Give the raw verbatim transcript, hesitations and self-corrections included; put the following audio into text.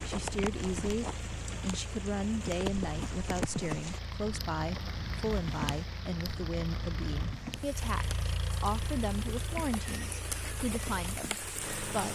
She steered easily, and she could run day and night without steering, close by, full and by, and with the wind abeam. He attacked, offered them to the Florentines, who declined them. But